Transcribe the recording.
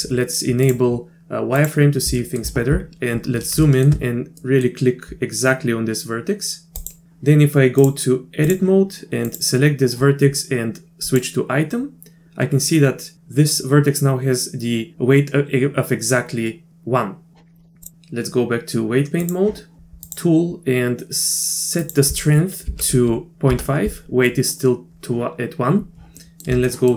Let's enable wireframe to see things better, and let's zoom in and really click exactly on this vertex. Then if I go to edit mode and select this vertex and switch to item, I can see that this vertex now has the weight of exactly 1. Let's go back to weight paint mode, tool, and set the strength to 0.5. Weight is still at 1. And let's go